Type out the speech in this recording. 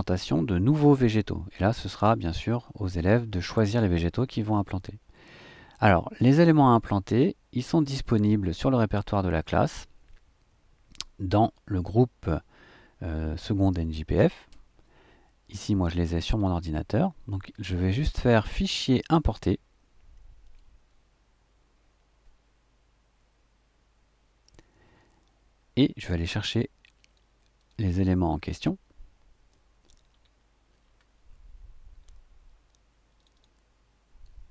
implantation de nouveaux végétaux. Et là, ce sera bien sûr aux élèves de choisir les végétaux qu'ils vont implanter. Alors, les éléments à implanter, ils sont disponibles sur le répertoire de la classe, dans le groupe seconde NJPF. Ici, moi, je les ai sur mon ordinateur. Donc, je vais juste faire fichier importer. Et je vais aller chercher les éléments en question.